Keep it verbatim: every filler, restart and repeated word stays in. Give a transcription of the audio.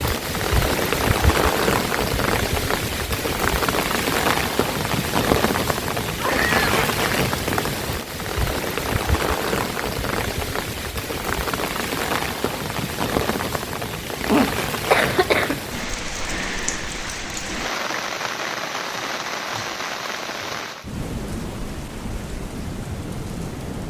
(no speech)